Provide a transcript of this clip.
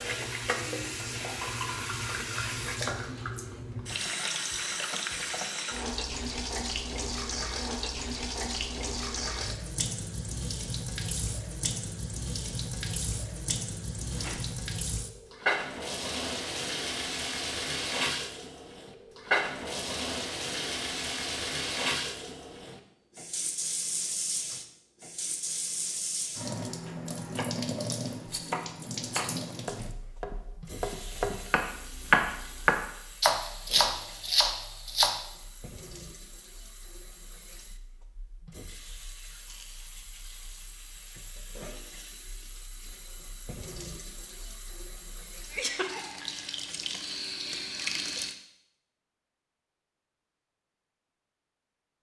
(no speech)